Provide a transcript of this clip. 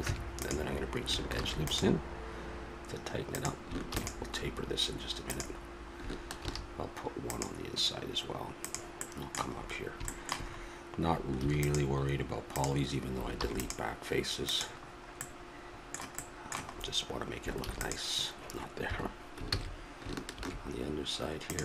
And then I'm going to bring some edge loops in to tighten it up. We'll taper this in just a minute. I'll put one on the inside as well. I'll come up here. Not really worried about polys, even though I delete back faces. Just want to make it look nice. Not there. On the underside here.